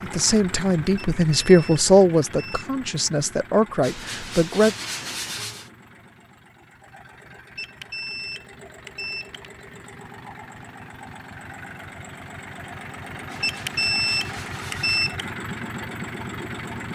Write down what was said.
At the same time, deep within his fearful soul was the consciousness that Arkwright, the great...